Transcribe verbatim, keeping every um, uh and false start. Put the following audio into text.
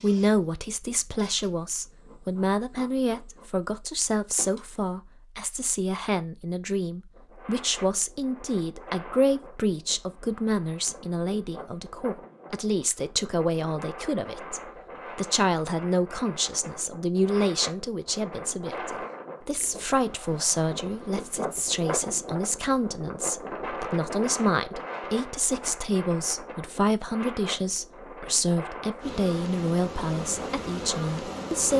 We know what his displeasure was, when Madame Henriette forgot herself so far as to see a hen in a dream, which was indeed a grave breach of good manners in a lady of the court. At least they took away all they could of it. The child had no consciousness of the mutilation to which he had been subjected. This frightful surgery left its traces on his countenance, but not on his mind. Eighty-six tables with five hundred dishes were served every day in the royal palace at each meal.